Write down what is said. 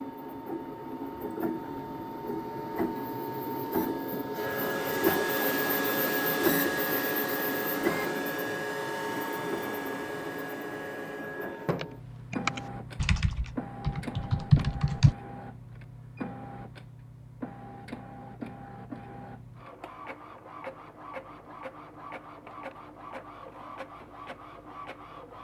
(no speech)